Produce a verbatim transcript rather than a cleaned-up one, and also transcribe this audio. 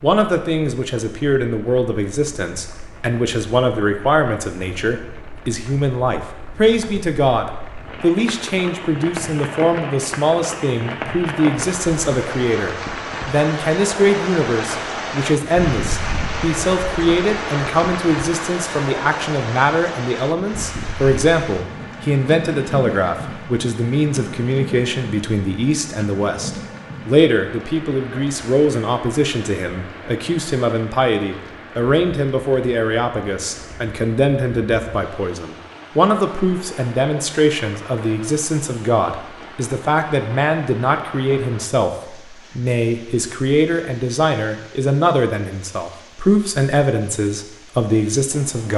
One of the things which has appeared in the world of existence, and which is one of the requirements of nature, is human life. Praise be to God! The least change produced in the form of the smallest thing proves the existence of a creator. Then can this great universe, which is endless, be self-created and come into existence from the action of matter and the elements? For example, he invented the telegraph, which is the means of communication between the East and the West. Later, the people of Greece rose in opposition to him, accused him of impiety, arraigned him before the Areopagus, and condemned him to death by poison. One of the proofs and demonstrations of the existence of God is the fact that man did not create himself. Nay, his creator and designer is another than himself. Proofs and evidences of the existence of God.